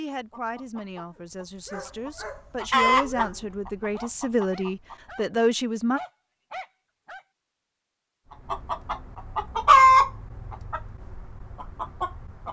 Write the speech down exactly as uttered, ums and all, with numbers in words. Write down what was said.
She had quite as many offers as her sisters, but she always answered with the greatest civility that though she was much...